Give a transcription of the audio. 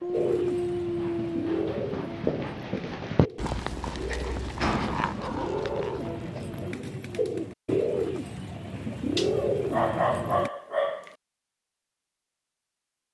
(no speech)